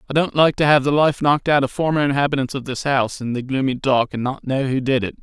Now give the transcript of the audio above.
I don't like to have the life knocked out of former inhabitants of this house in the gloomy dark and not know who did it.